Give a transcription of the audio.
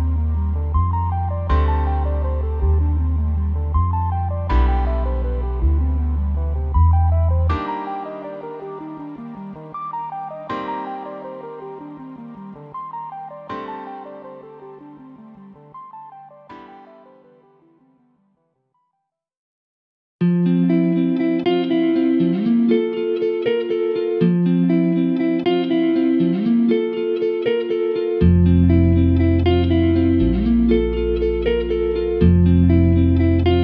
(no speech)